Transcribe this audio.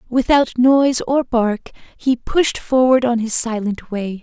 Without noise or bark, he pushed forward on his silent way.